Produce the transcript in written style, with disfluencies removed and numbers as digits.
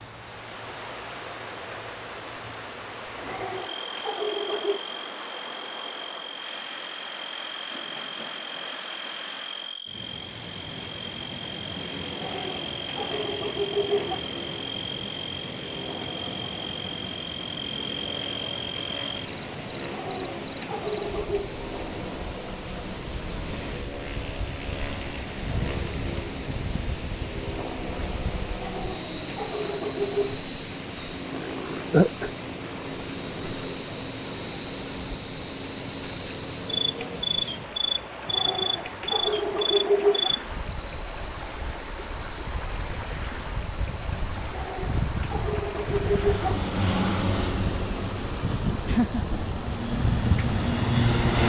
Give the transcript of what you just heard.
(no speech)